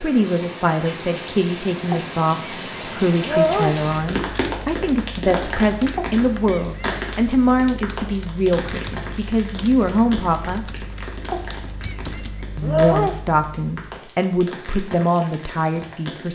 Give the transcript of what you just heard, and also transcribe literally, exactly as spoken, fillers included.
"Pretty little Fido," said Kitty, taking the soft, curly creature in her arms. "I think it's the best present in the world, and to morrow is to be real Christmas, because you are home, Papa." "Warm stockings, and would put them on the tired feet for